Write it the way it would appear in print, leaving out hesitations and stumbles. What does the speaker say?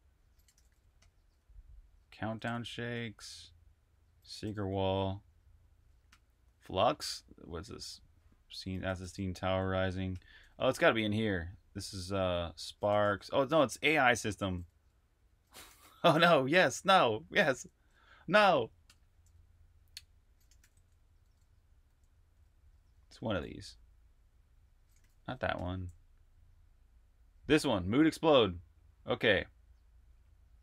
Countdown Shakes, Seeker Wall, Flux. What's this? Scene as the Steam Tower Rising. Oh, it's got to be in here. This is Sparks. Oh no, it's AI system. Oh no! Yes! No! Yes! No! It's one of these. Not that one. This one. Mood Explode. Okay.